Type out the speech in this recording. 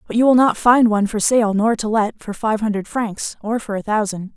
But you will not find one for sale nor to let for 500 francs, or for 1,000.